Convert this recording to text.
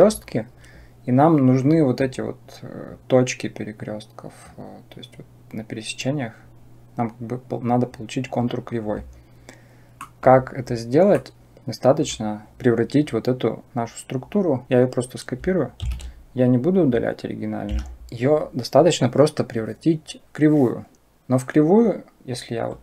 перекрестки, и нам нужны вот эти вот точки перекрестков. То есть вот на пересечениях нам как бы надо получить контур кривой. Как это сделать? Достаточно превратить вот эту нашу структуру, я ее просто скопирую, я не буду удалять оригинальную. Ее достаточно просто превратить в кривую. Но в кривую, если я вот